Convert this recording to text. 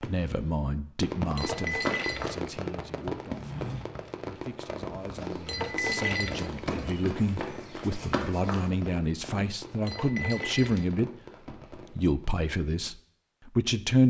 "Never mind," Dick Marston said to him as he walked off. He fixed his eyes on me in that savage and ugly looking, with the blood running down his face, that I couldn't help shivering a bit. "You'll pay for this," which had turned